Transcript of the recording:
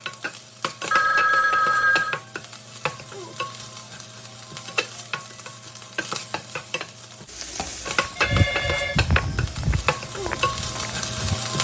(no speech)